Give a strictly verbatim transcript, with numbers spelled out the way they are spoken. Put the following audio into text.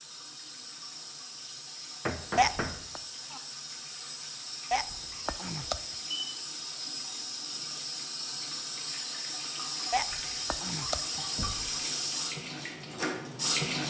(no speech)